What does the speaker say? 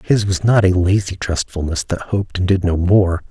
His was not a lazy trustfulness that hoped and did no more,